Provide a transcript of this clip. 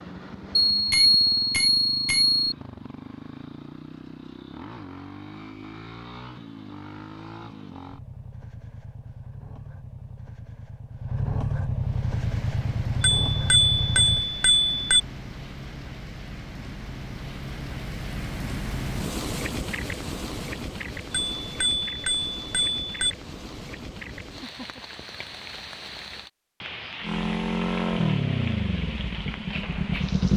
(no speech)